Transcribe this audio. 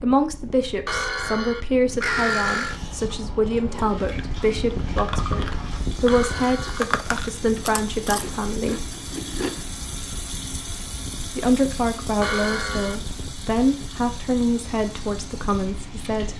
Amongst the bishops, some were peers of Taiwan, such as William Talbot, Bishop of Oxford, who was head of the Protestant branch of that family. The underclerk bowed low still. Then, half turning his head towards the Commons, he said,